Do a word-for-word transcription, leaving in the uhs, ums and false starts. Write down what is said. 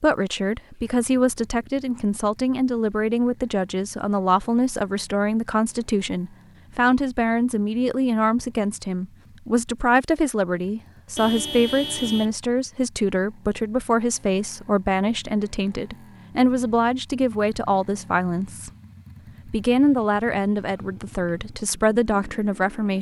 But Richard, because he was detected in consulting and deliberating with the judges on the lawfulness of restoring the Constitution, found his barons immediately in arms against him, was deprived of his liberty, saw his favorites, his ministers, his tutor, butchered before his face, or banished and detainted, and was obliged to give way to all this violence. Began in the latter end of Edward the Third to spread the doctrine of Reformation